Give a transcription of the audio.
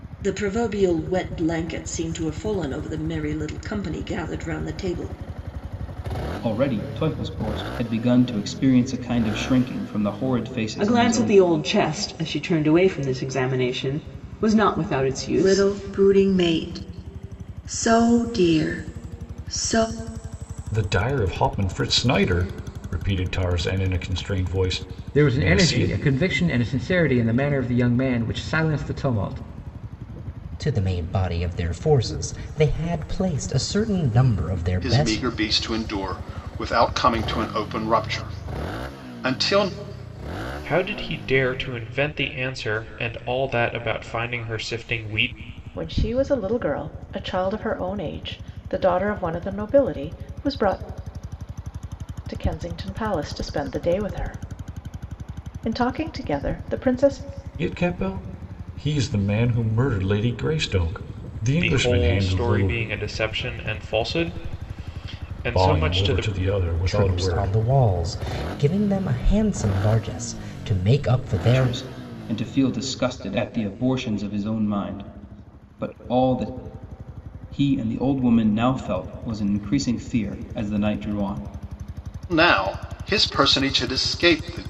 The proverbial wet blanket seemed to have fallen over the merry little company gathered round the table. Already, Teufelsbürst had begun to experience a kind of shrinking from the horrid faces. A glance at the old chest, as she turned away from this examination, was not without its use. Little brooding mate. So dear. So... The Diary of Hauptmann Fritz Snyder, repeated Tarzan in a constrained voice. There was an energy, a conviction, and a sincerity in the manner of the young man which silenced the tumult. To the main body of their forces, they had placed a certain number of their best... His meager beast to endure, without coming to an open rupture. Until... How did he dare to invent the answer and all that about finding her sifting wheat? When she was a little girl, a child of her own age, the daughter of one of the nobility, was brought to Kensington Palace to spend the day with her. In talking together, the princess... Yet, Campbell? He is the man who murdered Lady Greystoke. The Englishman handled the whole story being a deception and falsehood? And so much to the other without troops a word. On the walls, giving them a handsome largesse to make up for theirs, and to feel disgusted at the abortions of his own mind. But all that he and the old woman now felt was an increasing fear as the night drew on. Now, his personage had escaped the